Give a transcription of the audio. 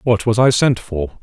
What was I sent for?